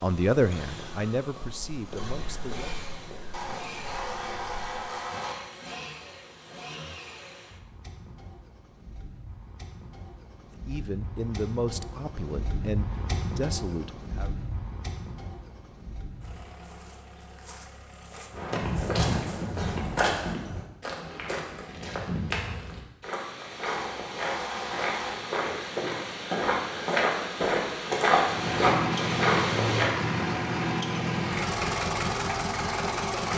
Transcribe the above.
On the other hand, I never perceived amongst the even in the most opulent and dissolute